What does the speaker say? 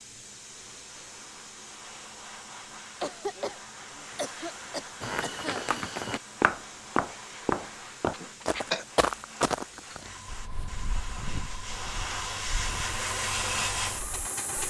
(no speech)